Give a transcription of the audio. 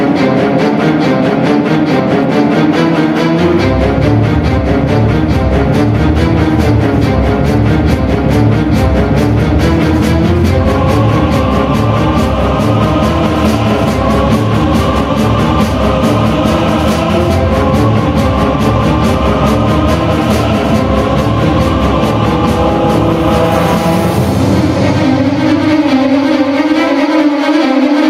(no speech)